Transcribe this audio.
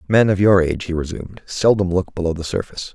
Men of your age, he resumed, seldom look below the surface.